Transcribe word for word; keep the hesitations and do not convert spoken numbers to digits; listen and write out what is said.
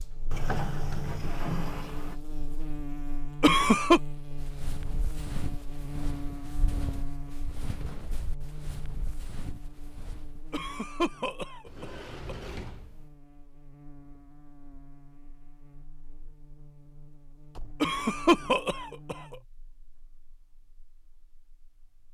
(no speech)